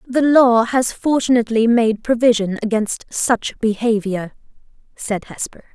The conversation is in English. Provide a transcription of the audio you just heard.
"The law has fortunately made provision against such behavior," said Hesper.